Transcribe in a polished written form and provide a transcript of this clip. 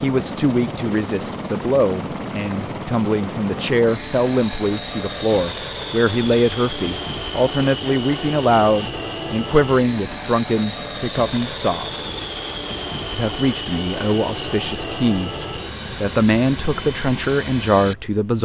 He was too weak to resist the blow, and, tumbling from the chair, fell limply to the floor, where he lay at her feet, alternately weeping aloud and quivering with drunken, hiccoughing sobs. "It hath reached me, O auspicious king, that the man took the trencher and jar to the bazaar